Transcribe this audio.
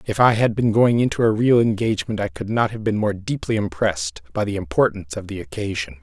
If I had been going into a real engagement, I could not have been more deeply impressed by the importance of the occasion.